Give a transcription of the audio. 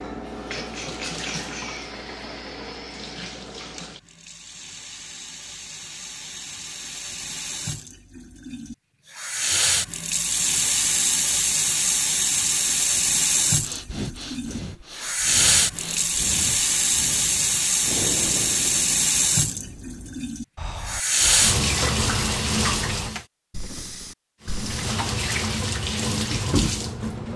(no speech)